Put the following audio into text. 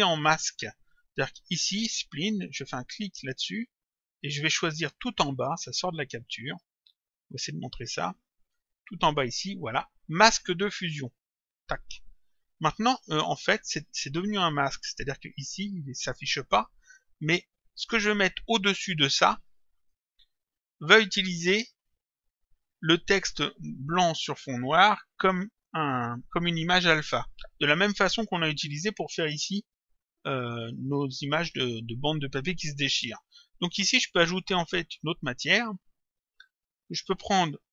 en masque. C'est-à-dire qu'ici, spline, je fais un clic là-dessus, et je vais choisir tout en bas, ça sort de la capture. On va essayer de montrer ça. Tout en bas ici, voilà. Masque de fusion. Tac. Maintenant, en fait, c'est devenu un masque. C'est-à-dire que ici, il ne s'affiche pas. Mais ce que je vais mettre au-dessus de ça va utiliser le texte blanc sur fond noir comme une image alpha. De la même façon qu'on a utilisé pour faire ici nos images de bandes de papier qui se déchirent. Donc ici, je peux ajouter en fait une autre matière. Je peux prendre